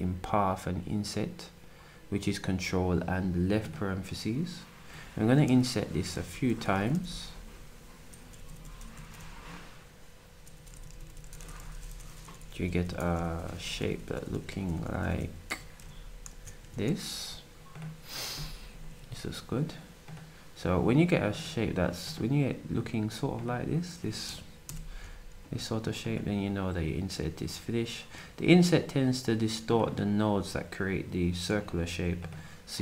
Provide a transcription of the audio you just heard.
in path and inset, which is control and left parentheses. I'm going to inset this a few times. You get a shape that looking like this. This is good. So when you get a shape when you get looking sort of like this sort of shape, then you know that your inset is finished. The inset tends to distort the nodes that create the circular shape.